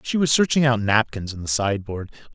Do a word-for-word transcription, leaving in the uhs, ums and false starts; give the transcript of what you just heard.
She was searching out napkins in the sideboard